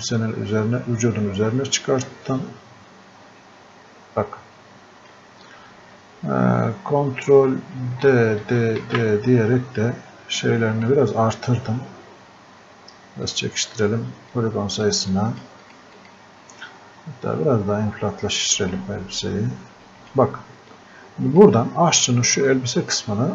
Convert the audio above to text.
fonksiyonel üzerine, vücudun üzerine çıkarttım. Bakın. Ctrl D diyerek de şeylerini biraz artırdım. Biraz çekiştirelim poligon sayısına. Hatta biraz daha inflatlaştıralım elbiseyi. Bakın. Buradan aşçının şu elbise kısmını